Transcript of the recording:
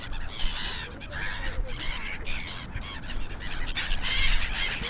(no speech)